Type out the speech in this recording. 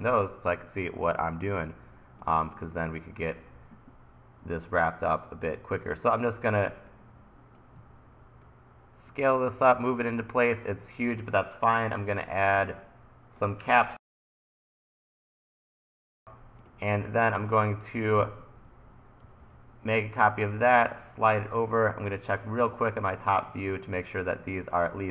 those so I can see what I'm doing, because then we could get this wrapped up a bit quicker. So I'm just gonna scale this up, move it into place. It's huge, but that's fine. I'm gonna add some caps, and then I'm going to make a copy of that, slide it over. I'm gonna check real quick at my top view to make sure that these are at least